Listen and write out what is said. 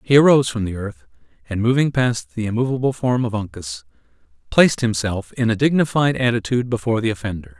He arose from the earth, and moving past the immovable form of Uncas, placed himself in a dignified attitude before the offender.